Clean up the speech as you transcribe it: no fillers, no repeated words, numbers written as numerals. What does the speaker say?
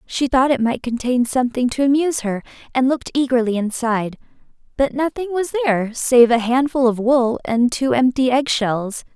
She thought it might contain something to amuse her and looked eagerly inside. But nothing was there save a handful of wool and 2 empty eggshells.